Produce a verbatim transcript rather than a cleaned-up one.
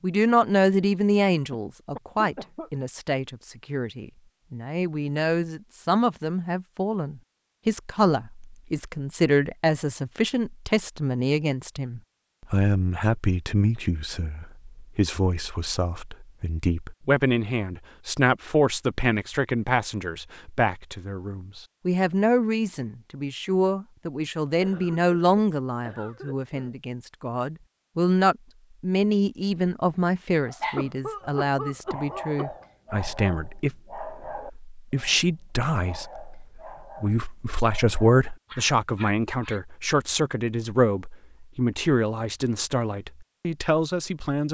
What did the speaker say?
We do not know that even the angels are quite in a state of security. Nay, we know that some of them have fallen. His colour is considered as a sufficient testimony against him. I am happy to meet you, sir. His voice was soft and deep. Weapon in hand, Snap forced the panic-stricken passengers back to their rooms. We have no reason to be sure that we shall then be no longer liable to offend against God. Will not many even of my fairest readers allow this to be true? I stammered. If if she dies, will you flash us word? The shock of my encounter short-circuited his robe. He materialized in the starlight. He tells us he plans